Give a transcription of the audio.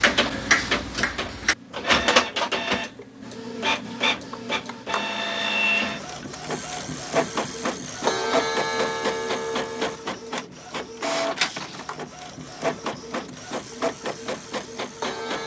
(no speech)